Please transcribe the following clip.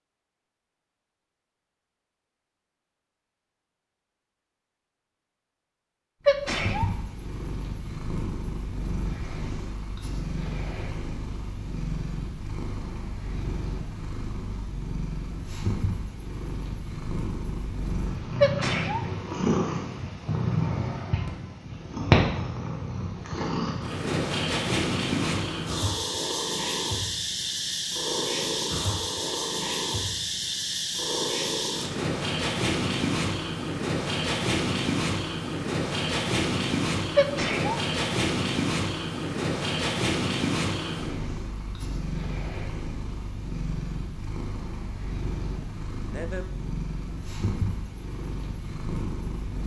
Never